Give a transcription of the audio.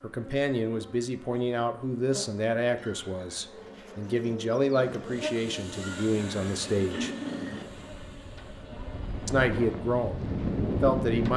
Her companion was busy pointing out who this and that actress was, and giving jelly-like appreciation to the doings on the stage. This night he had grown, felt that he might